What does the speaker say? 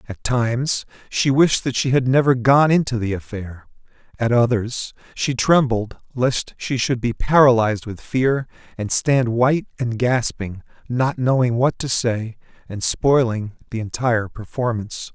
At times, she wished that she had never gone into the affair. At others, she trembled lest she should be paralyzed with fear and stand white and gasping, not knowing what to say, and spoiling the entire performance.